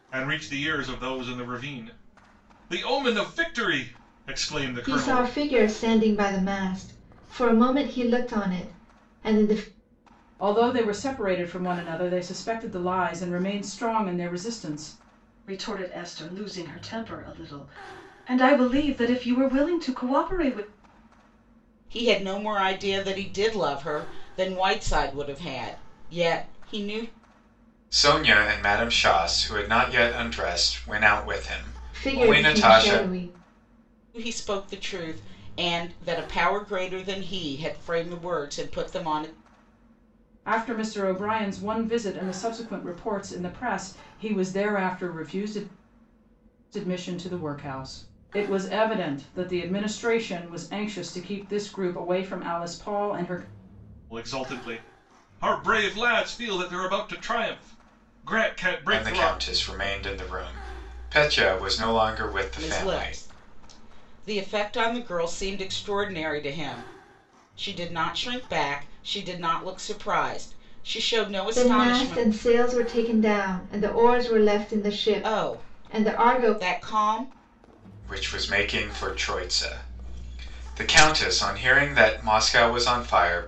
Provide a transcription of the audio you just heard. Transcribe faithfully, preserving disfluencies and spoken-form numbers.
and reached the ears of those in the ravine. "The omen of victory!" exclaimed the colonel. He saw a figure standing by the mast. For a moment he looked on it, and then the... Although they were separated from one another, they suspected the lies and remained strong in their resistance, retorted Esther, losing her temper a little. "And I believe that if you were willing to cooperate with..." He had no more idea that he did love her than Whiteside would have had. Yet he knew... Sonia and Madame Chas, who had not yet undressed, went out with him. Figured Only Natasha... He spoke the truth, and that a power greater than he had framed the words and put them on it. After Mister O'Brien's one visit and the subsequent reports in the press, he was thereafter refused admission to the workhouse. It was evident that the administration was anxious to keep this group away from Alice Paul and her... Exultantly, "Our brave lads feel that they're about to triumph. Grant can't break the And the Countess remained in the room. Petya was no longer with the family. Lips. The effect on the girl seemed extraordinary to him. She did not shrink back. She did not look surprised. She showed no astonishment. The mast and sails were taken down, and the oars were left in the ship. Oh. And the Argo... That calm... which was making for Troitsa. The Countess, on hearing that Moscow was on fire,